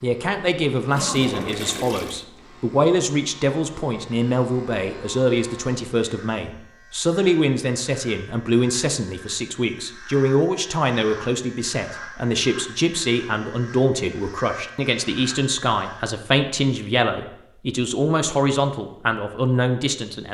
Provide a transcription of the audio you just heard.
The account they give of last season is as follows. The whalers reached Devil's Point near Melville Bay as early as the 21st of May. Southerly winds then set in and blew incessantly for 6 weeks, during all which time they were closely beset, and the ships Gypsy and Undaunted were crushed against the eastern sky as a faint tinge of yellow. It was almost horizontal and of unknown distance and